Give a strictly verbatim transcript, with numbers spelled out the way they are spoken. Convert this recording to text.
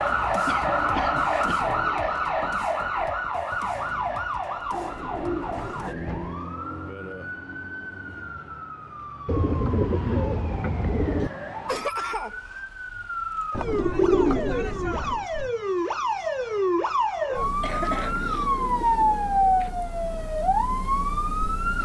(no speech)